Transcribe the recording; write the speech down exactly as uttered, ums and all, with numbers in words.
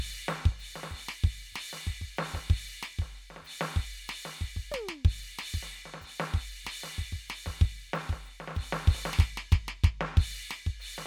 (no speech)